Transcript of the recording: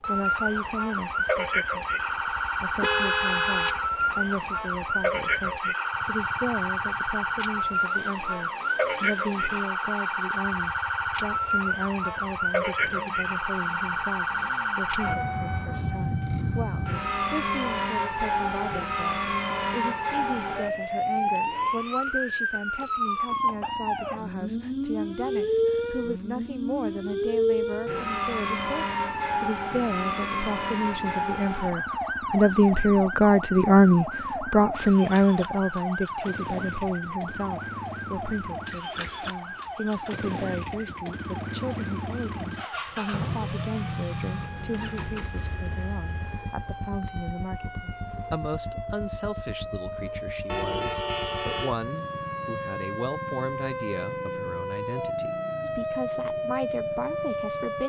When I saw you come in, I suspected something. I sent to the town hall, and this was the reply that was sent to me. It is there that the proclamations of the Emperor and of the Imperial Guards of the army, brought from the island of Elba and dictated by Napoleon himself, were printed for the first time. Well, this being the sort of person Barbara was, it is easy to guess at her anger when one day she found Tephany talking outside the cowhouse to young Dennis, who was nothing more than a day laborer from the village of Clover. It is there that the proclamations of the Emperor and of the Imperial Guard to the army, brought from the island of Elba and dictated by Napoleon himself, were printed for the first time. He must have been very thirsty, for the children who followed him saw him stop again for a drink 200 paces further on, at the fountain in the marketplace. A most unselfish little creature she was, but one who had a well-formed idea of her own identity. Because that miser Barmbek has forbidden